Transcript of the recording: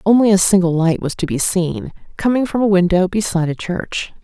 Only a single light was to be seen, coming from a window beside a church.